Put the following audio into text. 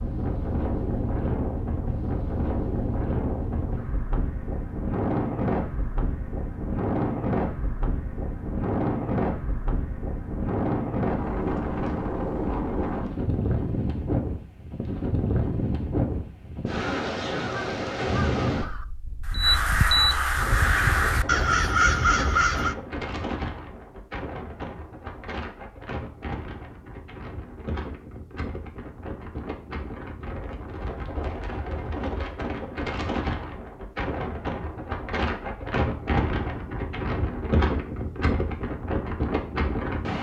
(no speech)